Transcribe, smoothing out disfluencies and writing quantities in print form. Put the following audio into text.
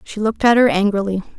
She looked at her angrily.